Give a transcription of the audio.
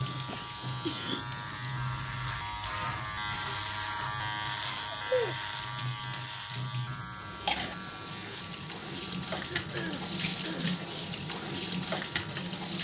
(no speech)